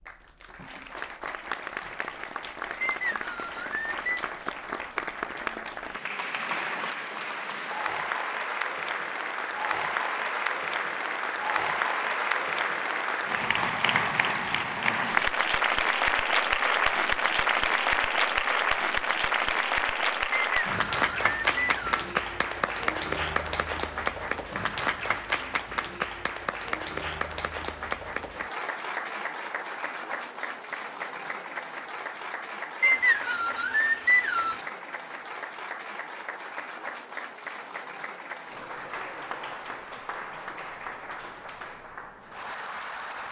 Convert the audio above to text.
(no speech)